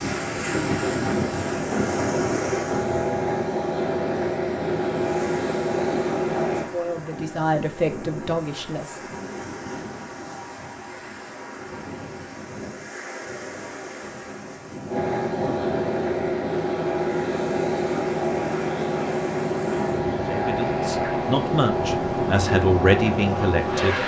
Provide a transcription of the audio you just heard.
Spoiled the desired effect of doggishness. Evidence, not much, as had already been collected